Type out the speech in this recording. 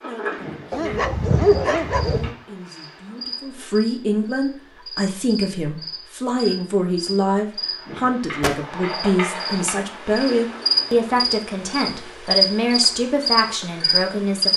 In this beautiful, free England, I think of him, flying for his life, hunted like a brute beast in such peril. The effect of content, but of mere stupefaction and brokenness of